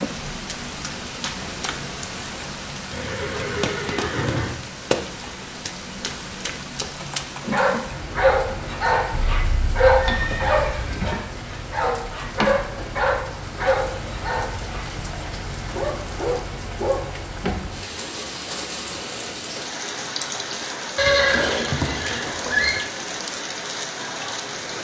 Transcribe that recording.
(no speech)